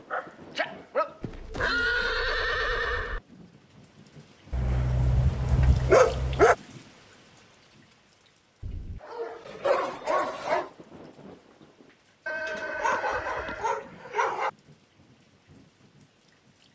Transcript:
(no speech)